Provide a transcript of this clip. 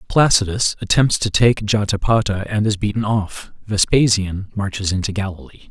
Placidus attempts to take Jatapata and is beaten off. Vespasian marches into Galilee.